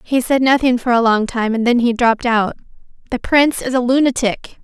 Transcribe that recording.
He said nothing for a long time, and then he dropped out. The prince is a lunatic.